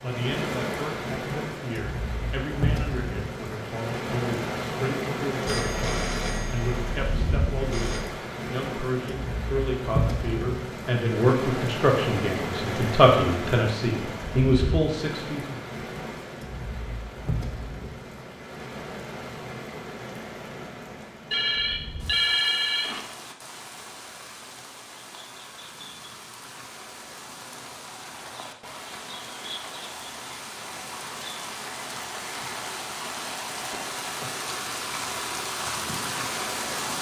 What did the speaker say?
By the end of that first academic year, every man under him would have fallen over grateful to his and would have kept step well with him. Young Persian had early cotton fever and had worked with construction gangs in Kentucky and Tennessee. He was full 6 feet.